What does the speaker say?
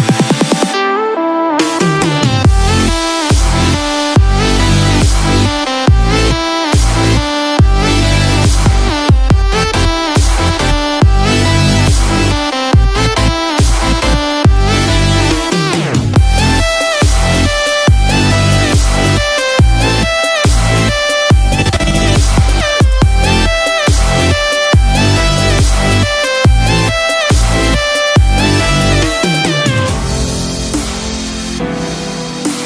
(no speech)